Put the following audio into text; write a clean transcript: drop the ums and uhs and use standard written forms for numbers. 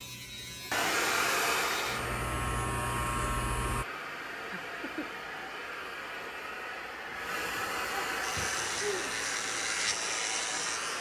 (no speech)